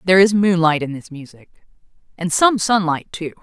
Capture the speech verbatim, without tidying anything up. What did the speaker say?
There is moonlight in this music, and some sunlight too.